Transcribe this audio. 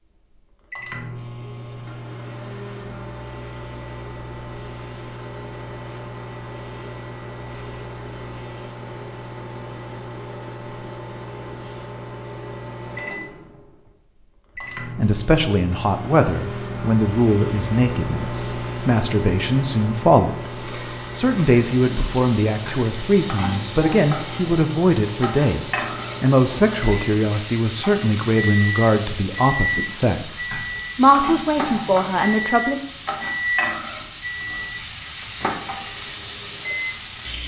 And especially in hot weather, when the rule is nakedness, masturbation soon followed. Certain days he would perform the act 2 or 3 times, but again he would avoid it for days. And Mo's sexual curiosity was certainly greater in regard to the opposite sex. Mark was waiting for her, and the trouble is...